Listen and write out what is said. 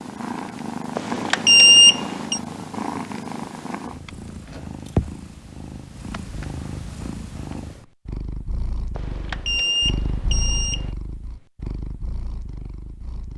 (no speech)